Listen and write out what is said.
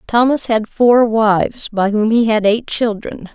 Thomas had 4 wives, by whom he had 8 children.